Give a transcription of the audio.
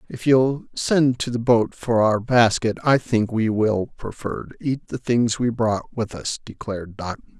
If you'll send to the boat for our basket, I think we will prefer to eat the things we brought with us, declared Dot.